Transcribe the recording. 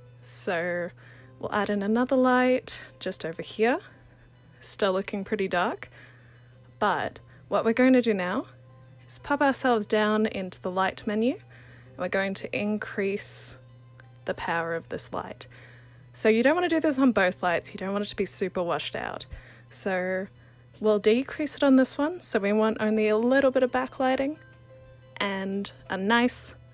So we'll add in another light just over here. Still looking pretty dark, but what we're going to do now is pop ourselves down into the light menu, and we're going to increase the power of this light. So you don't want to do this on both lights, you don't want it to be super washed out. So we'll decrease it on this one, so we want only a little bit of backlighting and a nice